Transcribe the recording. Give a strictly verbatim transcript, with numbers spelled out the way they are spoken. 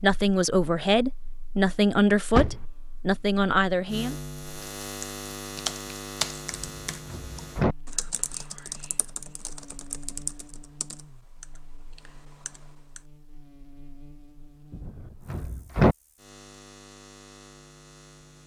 Nothing was overhead, nothing underfoot, nothing on either hand.